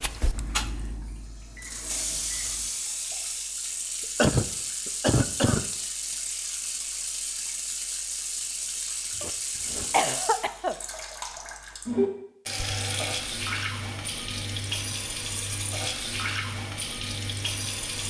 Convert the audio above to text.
(no speech)